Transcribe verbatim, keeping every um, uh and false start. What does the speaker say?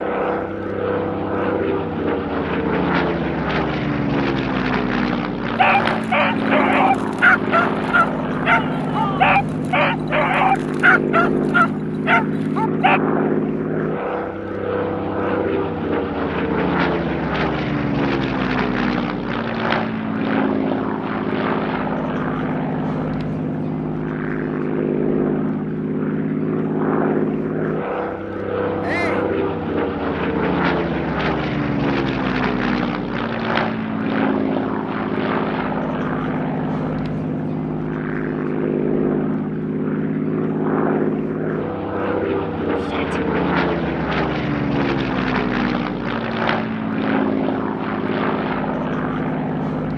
(no speech)